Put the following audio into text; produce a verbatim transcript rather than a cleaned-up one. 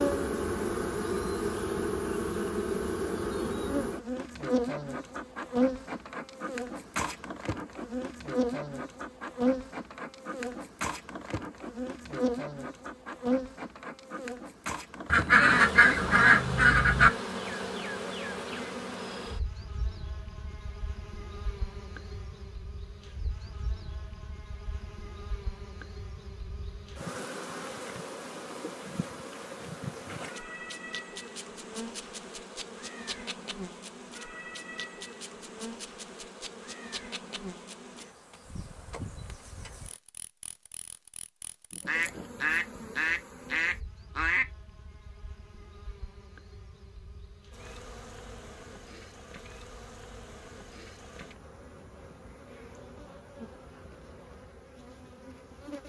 (no speech)